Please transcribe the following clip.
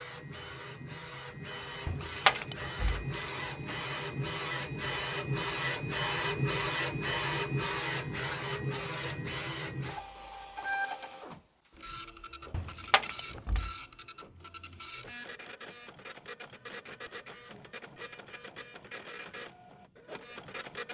(no speech)